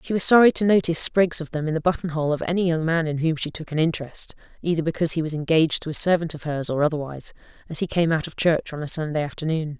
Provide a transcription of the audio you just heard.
He was sorry to notice sprigs of them in the buttonhole of any young man in whom she took an interest, either because he was engaged to a servant of hers or otherwise, as he came out of church on a Sunday afternoon.